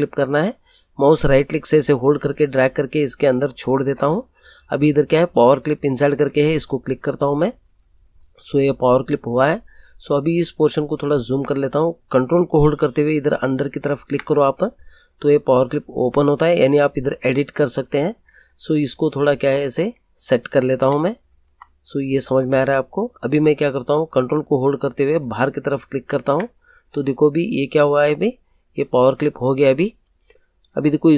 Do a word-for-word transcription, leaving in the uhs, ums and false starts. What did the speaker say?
Click करना है, mouse right click से इसे होल्ड करके ड्रैग करके इसके अंदर छोड़ देता हूँ। अभी इधर क्या है, पावर क्लिप इंसर्ट करके है, इसको क्लिक करता हूँ मैं। सो ये पावर क्लिप हुआ है। सो अभी इस पोर्शन को थोड़ा जूम कर लेता हूँ। कंट्रोल को होल्ड करते हुए इधर अंदर की तरफ क्लिक करो आप, तो ये पावर क्लिप ओपन होता है, यानी आप इधर एडिट कर सकते हैं। सो इसको थोड़ा क्या है ऐसे सेट कर लेता हूँ मैं। सो ये समझ में आ रहा है आपको। अभी मैं क्या करता हूँ, कंट्रोल को होल्ड करते हुए बाहर की तरफ क्लिक करता हूँ, तो देखो अभी ये क्या हुआ है, अभी ये पावर क्लिप हो गया। अभी अभी देखो